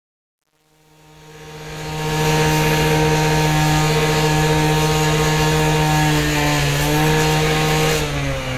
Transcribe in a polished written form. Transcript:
(no speech)